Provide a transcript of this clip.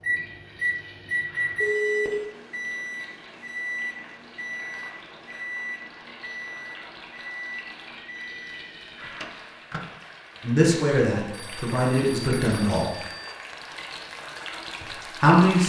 This way or that, provided it is put down at all. How many